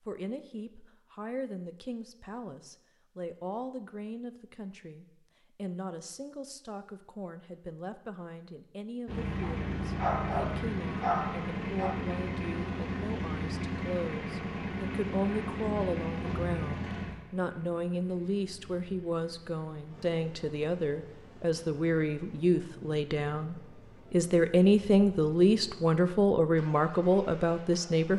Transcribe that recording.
For in a heap higher than the king's palace lay all the grain of the country, and not a single stalk of corn had been left behind in any of the fields. Night came in, and the poor blind youth had no eyes to close, and could only crawl along the ground, not knowing in the least where he was going, saying to the other, as the weary youth lay down, "Is there anything the least wonderful or remarkable about this neighborhood?"